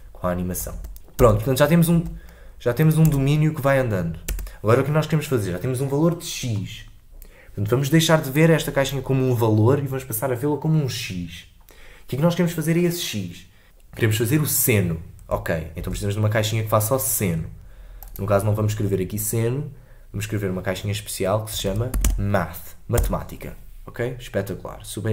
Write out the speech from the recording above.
com a animação. Pronto, portanto já temos um domínio que vai andando. Agora o que nós queremos fazer? Já temos um valor de x. Portanto, vamos deixar de ver esta caixinha como um valor e vamos passar a vê-la como um x. O que é que nós queremos fazer a esse x? Queremos fazer o seno. Ok, então precisamos de uma caixinha que faça o seno. No caso não vamos escrever aqui seno, vamos escrever uma caixinha especial que se chama math, matemática. Ok? Espetacular.